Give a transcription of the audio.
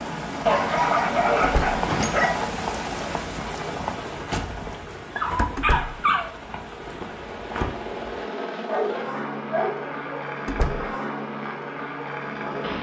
(no speech)